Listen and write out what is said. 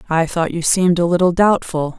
I thought you seemed a little doubtful.